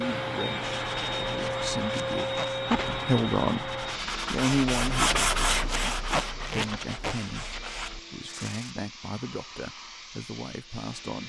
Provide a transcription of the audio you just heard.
Some people held on. The only one who was Jack Kenny, who was dragged back by the doctor as the wave passed on.